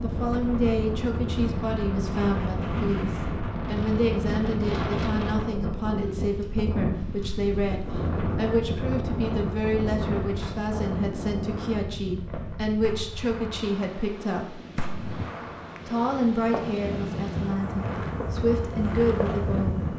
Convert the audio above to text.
The following day, Chokichi's body was found by the police, and when they examined it, they found nothing upon it save a paper, which they read, and which proved to be the very letter which Sazen had sent to Kihachi, and which Chokichi had picked up. Tall and bright-haired was Atalanta, swift and good with the bow.